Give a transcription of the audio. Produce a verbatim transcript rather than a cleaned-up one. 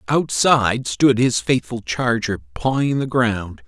Outside stood his faithful charger, pawing the ground.